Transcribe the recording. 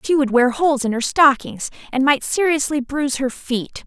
He would wear holes in her stockings and might seriously bruise her feet.